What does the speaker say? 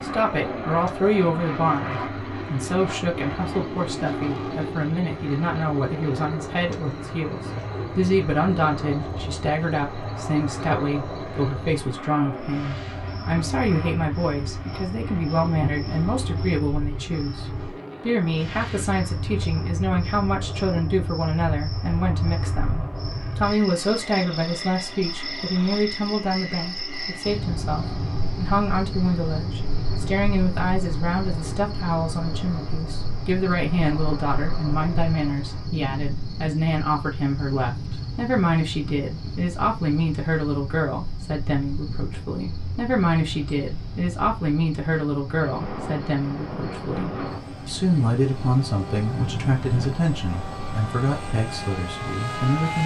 Stop it, or I'll throw you over the barn. And so shook and hustled poor Stuffy, that for a minute he did not know whether he was on his head or his heels. Dizzy but undaunted, she staggered up, saying stoutly, though her face was drawn with pain, "I'm sorry you hate my boys, because they can be well-mannered and most agreeable when they choose. Dear me, half the science of teaching is knowing how much children do for one another, and when to mix them." Tommy was so staggered by this last speech that he nearly tumbled down the bank, but saved himself, and hung onto the window ledge, staring in with eyes as round as the stuffed owls on the chimney-piece. "Give the right hand, little daughter, and mind thy manners," he added, as Nan offered him her left. "Never mind if she did. It is awfully mean to hurt a little girl," said Demi reproachfully. "Never mind if she did. It is awfully mean to hurt a little girl," said Demi reproachfully. He soon lighted upon something which attracted his attention, and forgot Peg's slither speed and everything